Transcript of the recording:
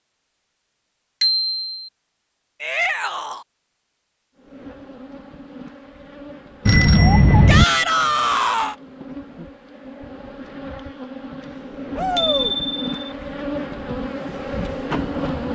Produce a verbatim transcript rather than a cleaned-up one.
Yeah! Got him! Woo!